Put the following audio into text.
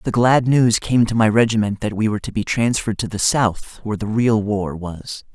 The glad news came to my regiment that we were to be transferred to the south, where the real war was.